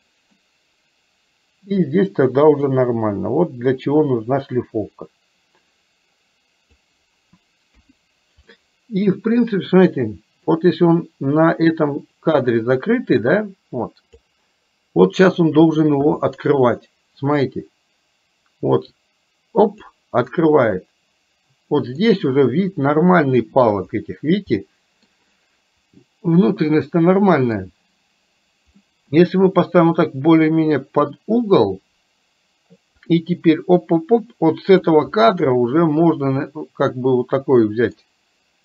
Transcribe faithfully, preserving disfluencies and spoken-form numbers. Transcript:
И здесь тогда уже нормально. Вот для чего нужна шлифовка. И в принципе, смотрите, вот если он на этом кадре закрытый, да, вот. Вот сейчас он должен его открывать. Смотрите. Вот. Оп, открывает. Вот здесь уже вид нормальный палок этих, видите? Внутренность-то нормальная. Если мы поставим вот так более-менее под угол, и теперь оп-оп-оп, вот с этого кадра уже можно как бы вот такой взять